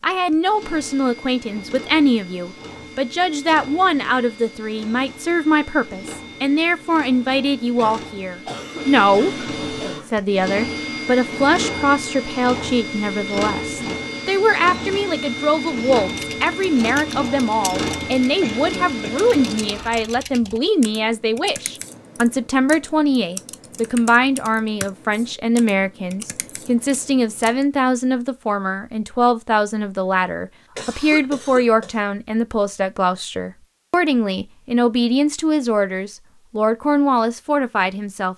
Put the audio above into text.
I had no personal acquaintance with any of you, but judged that one out of the 3 might serve my purpose, and therefore invited you all here." "No," said the other, but a flush crossed her pale cheek nevertheless. "They were after me like a drove of wolves, every merrick of them all, and they would have ruined me if I had let them bleed me as they wished." On September 28th, the combined army of French and Americans, consisting of 7,000 of the former and 12,000 of the latter, appeared before Yorktown and the post at Gloucester. Accordingly, in obedience to his orders, Lord Cornwallis fortified himself